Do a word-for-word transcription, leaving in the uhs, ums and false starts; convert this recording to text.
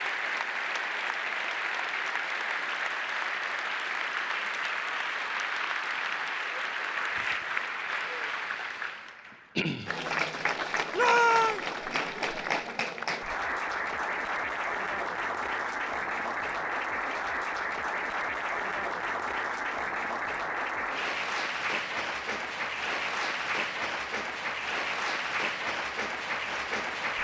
(no speech)